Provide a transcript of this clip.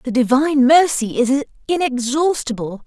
The divine mercy is inexhaustible.